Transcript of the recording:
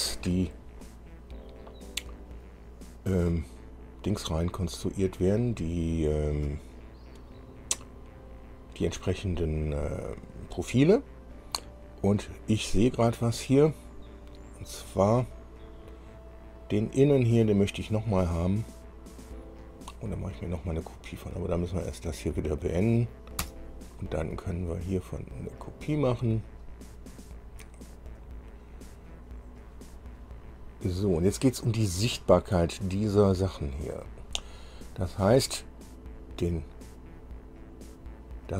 die Dings rein konstruiert werden, die entsprechenden Profile. Und ich sehe gerade was hier, und zwar den Innen hier, den möchte ich nochmal haben. Und dann mache ich mir nochmal eine Kopie von, aber da müssen wir erst das hier wieder beenden. Und dann können wir hiervon eine Kopie machen. So, und jetzt geht es um die Sichtbarkeit dieser Sachen hier. Das heißt, das